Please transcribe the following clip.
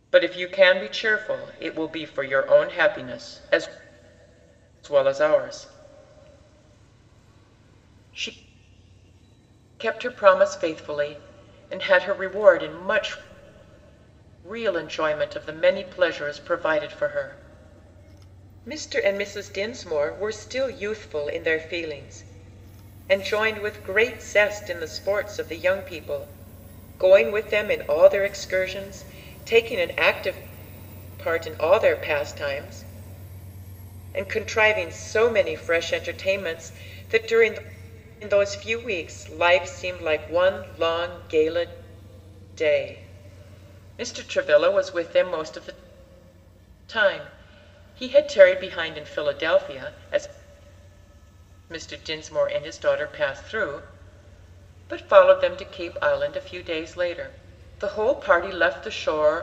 But if you can be cheerful, it will be for your own happiness as well as ours." She kept her promise faithfully, and had her reward in much real enjoyment of the many pleasures provided for her. Mr. and Mrs. Dinsmore were still youthful in their feelings, and joined with great zest in the sports of the young people, going with them in all their excursions, taking an active part in all their pastimes, and contriving so many fresh entertainments that during those few weeks life seemed like one long gala day. Mr. Travilla was with them most of the time. He had tarried behind in Philadelphia as Mr. Dinsmore and his daughter passed through, but followed them to Cape Island a few days later. The whole party left the shore